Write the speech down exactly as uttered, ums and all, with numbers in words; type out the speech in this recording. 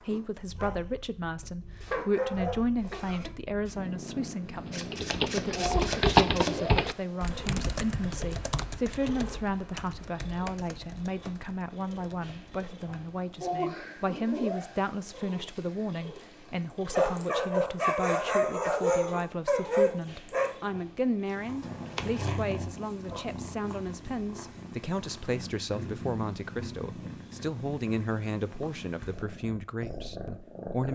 He, with his brother Richard Marston, worked in a joint-in claim to the Arizona Sluicing Company with the respective shareholders of which they were on terms of intimacy. Sir Ferdinand surrounded the hut about an hour later and made them come out one by one, both of them and the wages man. By him he was doubtless furnished with a warning, and the horse upon which he left his abode shortly before the arrival of Sir Ferdinand. "I'm agin, Marian, leastways as long as a chap's sound on his pins." The Countess placed herself before Monte Cristo, still holding in her hand a portion of the perfumed grapes, ornamented